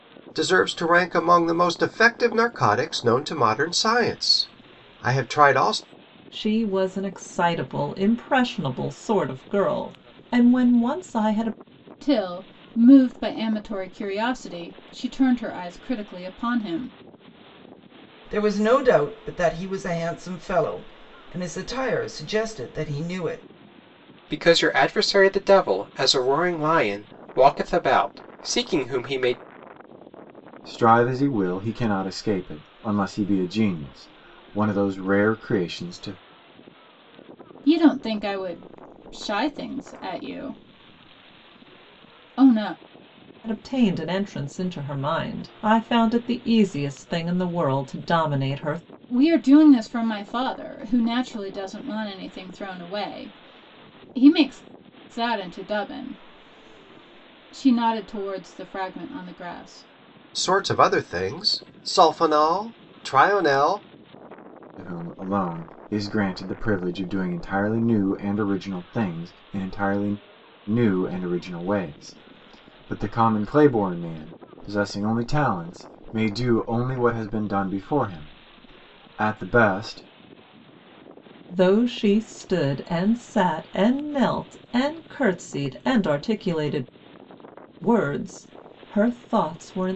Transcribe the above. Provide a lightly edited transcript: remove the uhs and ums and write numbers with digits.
deserves to rank among the most effective narcotics known to modern science. I have tried all..." She was an excitable, impressionable sort of girl, and when once I had till, moved by amatory curiosity, she turned her eyes critically upon him. There was no doubt but that he was a handsome fellow, and his attire suggested that he knew it. "Because your adversary the devil, as a roaring lion, walketh about, seeking whom he may..." Strive as he will, he cannot escape it, unless he be a genius, one of those rare creations to... "You don't think I would shy things at you? Oh, no." Had obtained an entrance into her mind, I found it the easiest thing in the world to dominate her. "We are doing this for my father, who naturally doesn't want anything thrown away. He makes that into dubbin." She nodded towards the fragment on the grass. "Sorts of other things. Sulfonal, trionel..." To whom alone is granted the privilege of doing entirely new and original things in entirely new and original ways. But the common clay-born man, possessing only talents, may do only what has been done before him. At the best..." Though she stood and sat and knelt and curtsied and articulated words, her thoughts were